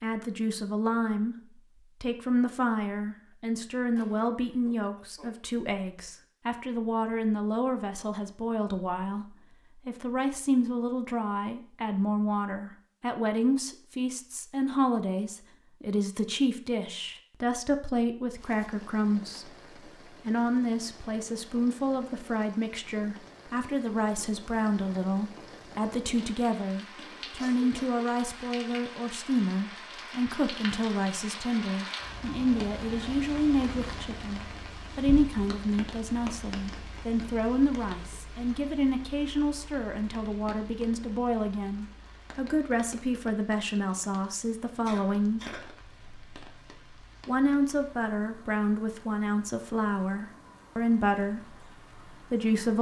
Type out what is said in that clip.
Add the juice of a lime. Take from the fire and stir in the well-beaten yolks of 2 eggs. After the water in the lower vessel has boiled a while, if the rice seems a little dry, add more water. At weddings, feasts, and holidays, it is the chief dish. Dust a plate with cracker crumbs, and on this place a spoonful of the fried mixture. After the rice has browned a little, add the 2 together, turn into a rice boiler or steamer, and cook until rice is tender. In India, it is usually made with chicken, but any kind of meat does nicely. Then throw in the rice and give it an occasional stir until the water begins to boil again. A good recipe for the bechamel sauce is the following: 1 ounce of butter browned with 1 ounce of flour, or in butter, the juice of